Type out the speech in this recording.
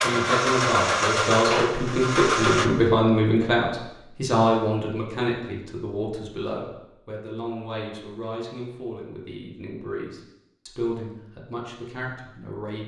the stars peeping quickly from behind the moving clouds. His eye wandered mechanically to the waters below, where the long waves were rising and falling with the evening breeze. This building had much the character of an Arabian